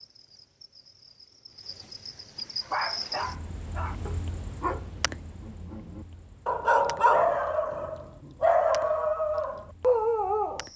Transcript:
(no speech)